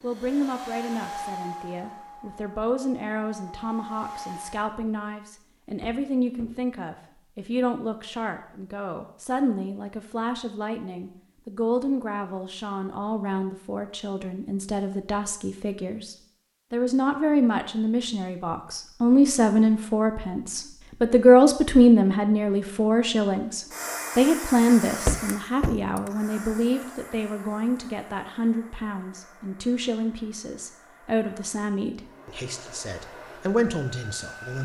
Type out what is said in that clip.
"We'll bring them up right enough," said Anthea, "with their bows and arrows and tomahawks and scalping knives and everything you can think of, if you don't look sharp and go." Suddenly, like a flash of lightning, the golden gravel shone all round the 4 children instead of the dusky figures. There was not very much in the missionary box, only 7 and 4 pence, but the girls between them had nearly 4 shillings. They had planned this in the happy hour when they believed that they were going to get that £100 in 2-shilling pieces out of the Sammead. Hasty said, and went on to himself with an